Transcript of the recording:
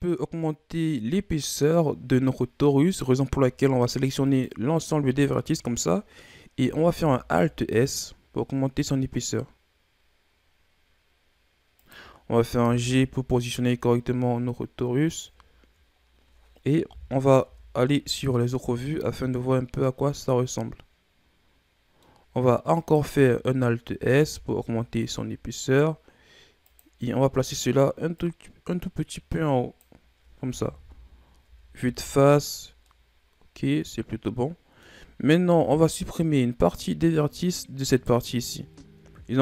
peut augmenter l'épaisseur de notre torus, raison pour laquelle on va sélectionner l'ensemble des vertices comme ça et on va faire un Alt S pour augmenter son épaisseur. On va faire un G pour positionner correctement notre torus et on va aller sur les autres vues afin de voir un peu à quoi ça ressemble. On va encore faire un Alt S pour augmenter son épaisseur et on va placer cela un tout petit peu en haut. Comme ça. Vue de face. Ok, c'est plutôt bon. Maintenant, on va supprimer une partie des vertices de cette partie ici.